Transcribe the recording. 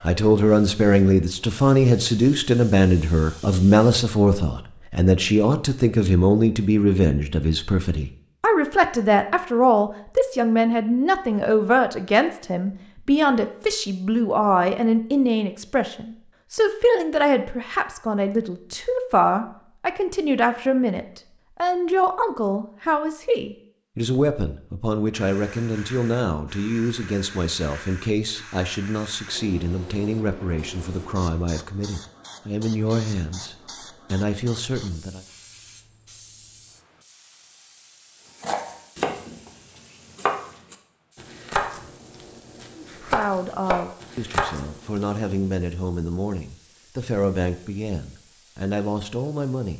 I told her unsparingly that Stefani had seduced and abandoned her of malice aforethought, and that she ought to think of him only to be revenged of his perfidy. I reflected that, after all, this young man had nothing overt against him, beyond a fishy blue eye and an inane expression. So, feeling that I had perhaps gone a little too far, I continued after a minute, "And your uncle, how is he?" "It is a weapon upon which I reckoned until now to use against myself in case I should not succeed in obtaining reparation for the crime I have committed. I am in your hands, and I feel certain that I..." Proud of... excused herself for not having been at home in the morning. The faro bank began, and I lost all my money.